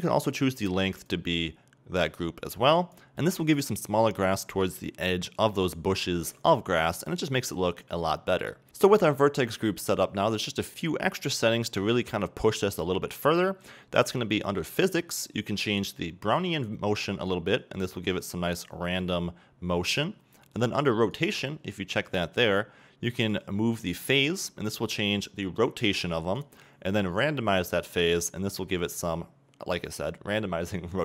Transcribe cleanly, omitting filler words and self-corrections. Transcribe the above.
You can also choose the length to be that group as well, and this will give you some smaller grass towards the edge of those bushes of grass, and it just makes it look a lot better. So with our vertex group set up now, there's just a few extra settings to really kind of push this a little bit further. That's going to be under physics. You can change the Brownian motion a little bit, and this will give it some nice random motion. And then under rotation, if you check that there, you can move the phase, and this will change the rotation of them, and then randomize that phase, and this will give it some, like I said, randomizing